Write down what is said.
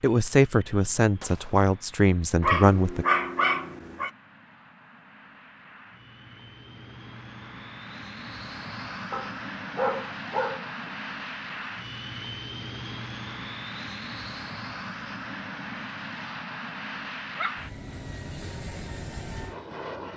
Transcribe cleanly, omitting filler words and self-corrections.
It was safer to ascend such wild streams than to run with the